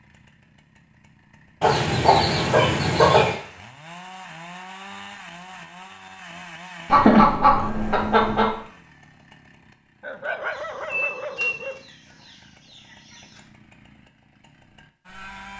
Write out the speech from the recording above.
(no speech)